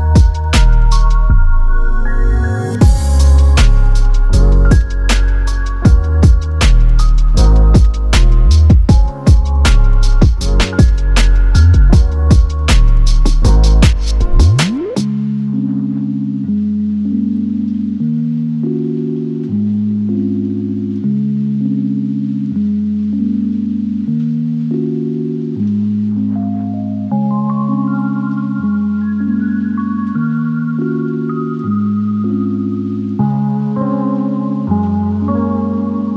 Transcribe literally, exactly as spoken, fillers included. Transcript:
(no speech)